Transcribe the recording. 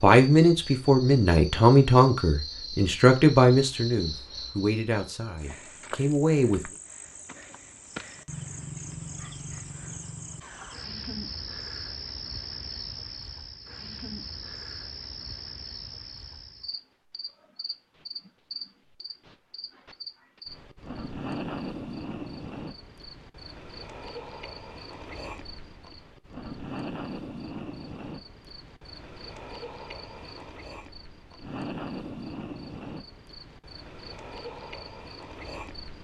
5 minutes before midnight, Tommy Tonker, instructed by Mr. New, who waited outside, came away with